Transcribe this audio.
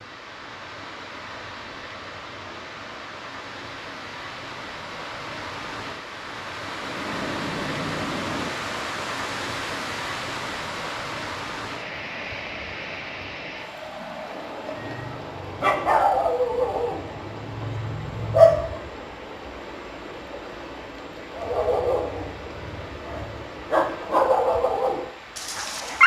(no speech)